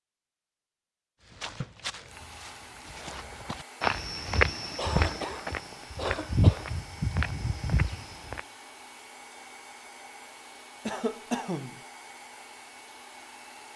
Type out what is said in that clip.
(no speech)